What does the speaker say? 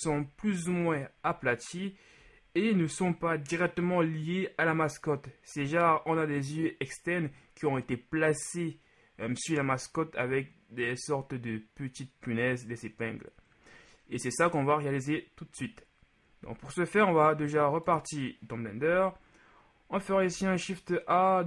sont plus ou moins aplatis et ne sont pas directement liés à la mascotte. C'est genre, on a des yeux externes qui ont été placés sur la mascotte avec des sortes de petites punaises, des épingles. Et c'est ça qu'on va réaliser tout de suite. Donc pour ce faire, on va déjà repartir dans Blender. On fera ici un Shift A